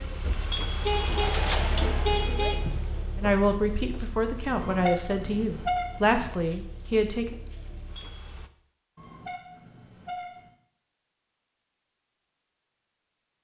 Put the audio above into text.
And I will repeat before the count what I have said to you. Lastly, he had taken...